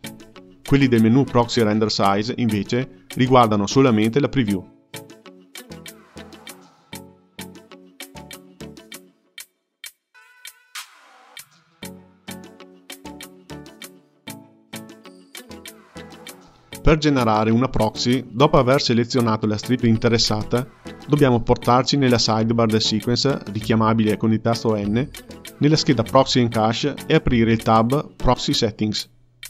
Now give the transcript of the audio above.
Quelli del menu Proxy Render Size, invece, riguardano solamente la preview. Per generare una proxy, dopo aver selezionato la strip interessata, dobbiamo portarci nella sidebar del sequence, richiamabile con il tasto N, nella scheda Proxy and Cache e aprire il tab Proxy Settings.